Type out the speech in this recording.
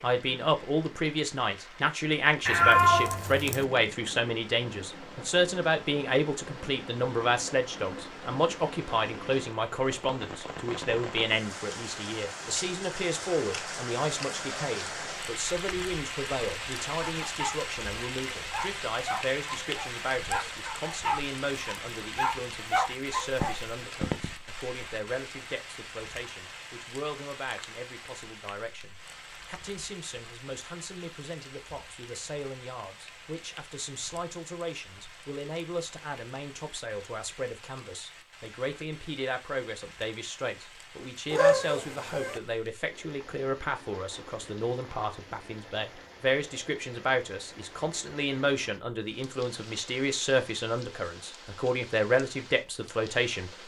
I had been up all the previous night, naturally anxious about the ship threading her way through so many dangers, uncertain about being able to complete the number of our sledge dogs, and much occupied in closing my correspondence, to which there would be an end for at least a year. The season appears forward, and the ice much decayed, but southerly winds prevail, retarding its disruption and removal. Drift ice of various descriptions about us is constantly in motion under the influence of mysterious surface and undercurrents, according to their relative depths of flotation, which whirl them about in every possible direction. Captain Simpson has most handsomely presented the props with a sail and yards, which, after some slight alterations, will enable us to add a main topsail to our spread of canvas. They greatly impeded our progress up Davis Strait, but we cheered ourselves with the hope that they would effectually clear a path for us across the northern part of Baffin's Bay. Various descriptions about us is constantly in motion under the influence of mysterious surface and undercurrents, according to their relative depths of flotation,